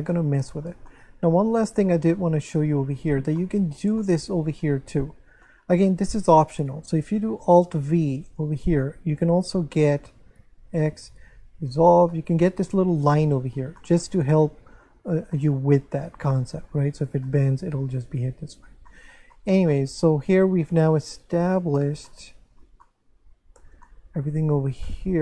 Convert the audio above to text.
going to mess with it. Now, one last thing I did want to show you over here, that you can do this over here too. Again, this is optional. So if you do Alt-V over here, you can also get X, resolve. You can get this little line over here just to help you with that concept, right? So if it bends, it'll just be hit this way. Anyways, so here we've now established everything over here.